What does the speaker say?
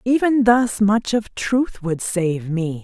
Even thus much of truth would save me.